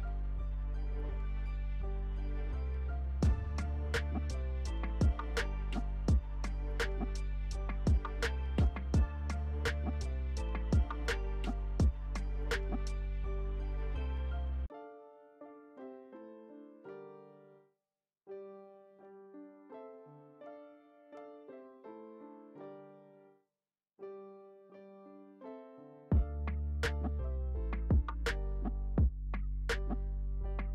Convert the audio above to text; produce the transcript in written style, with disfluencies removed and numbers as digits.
(no speech)